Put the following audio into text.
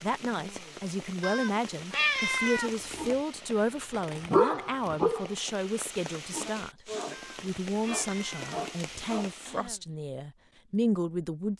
That night, as you can well imagine, the theatre was filled to overflowing 1 hour before the show was scheduled to start. With warm sunshine and a tang of frost in the air, mingled with the wood